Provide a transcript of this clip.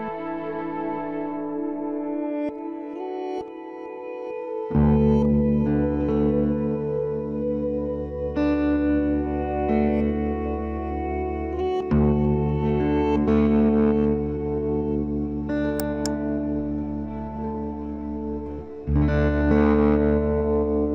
(no speech)